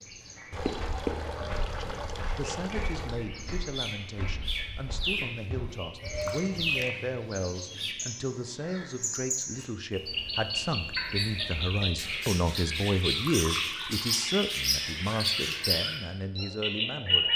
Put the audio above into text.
The savages made bitter lamentation and stood on the hilltops, waving their farewells until the sails of Drake's little ship had sunk beneath the horizon. Though not his boyhood years, it is certain that he mastered then and in his early manhood